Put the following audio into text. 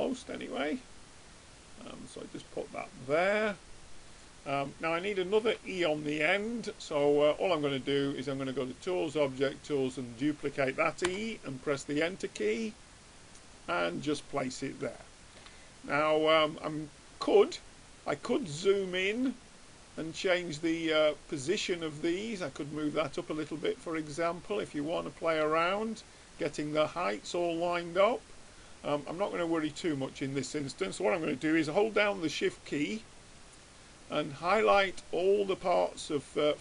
post anyway. So I just put that there. Now I need another E on the end, so all I'm going to do is I'm going to go to Tools, Object, Tools, and duplicate that E and press the Enter key and just place it there. Now I could zoom in and change the position of these. I could move that up a little bit, for example, if you want to play around getting the heights all lined up. I'm not going to worry too much in this instance. What I'm going to do is hold down the Shift key and highlight all the parts of